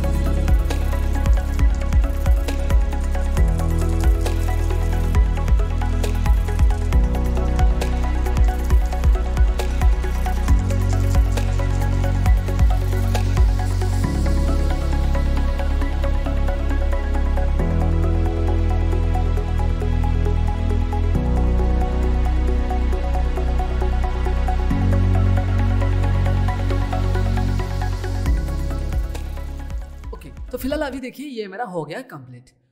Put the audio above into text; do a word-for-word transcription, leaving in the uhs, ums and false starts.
तो फिलहाल अभी देखिए ये मेरा हो गया कंप्लीट।